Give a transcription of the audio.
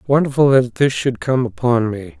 Wonderful that this should come upon me.